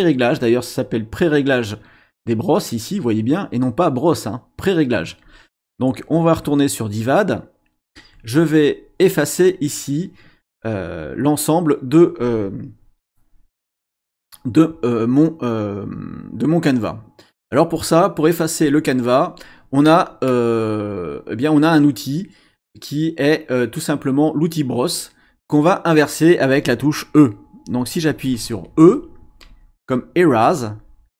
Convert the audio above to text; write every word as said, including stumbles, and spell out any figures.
pré-réglage. D'ailleurs, ça s'appelle pré-réglage des brosses ici, vous voyez bien, et non pas brosse, hein, pré-réglage. Donc, on va retourner sur Divad. Je vais effacer ici euh, l'ensemble de, euh, de, euh, mon, euh, de mon canevas. Alors pour ça, pour effacer le canevas, on a, euh, eh bien, on a un outil qui est euh, tout simplement l'outil brosse qu'on va inverser avec la touche E. Donc si j'appuie sur E, comme Erase,